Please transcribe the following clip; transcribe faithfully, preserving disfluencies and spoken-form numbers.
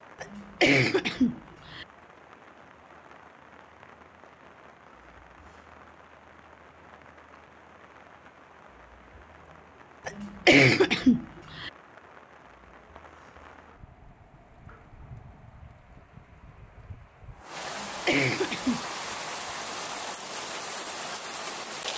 (no speech)